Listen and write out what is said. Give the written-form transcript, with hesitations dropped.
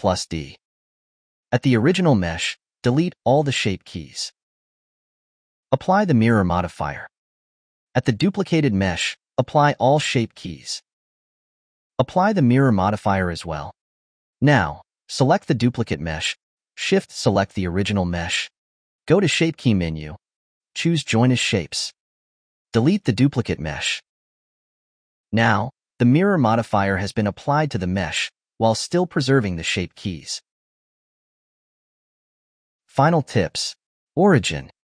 plus D. At the original mesh, delete all the shape keys. Apply the mirror modifier. At the duplicated mesh, apply all shape keys. Apply the mirror modifier as well. Now, select the duplicate mesh, Shift-select the original mesh. Go to Shape Key menu. Choose Join as Shapes. Delete the duplicate mesh. Now, the mirror modifier has been applied to the mesh, while still preserving the shape keys. Final tips. Origin.